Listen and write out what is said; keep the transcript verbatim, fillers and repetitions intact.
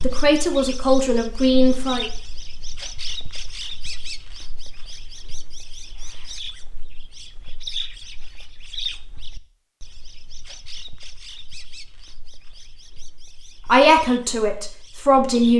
The crater was a cauldron of green fright. I echoed to it, throbbed in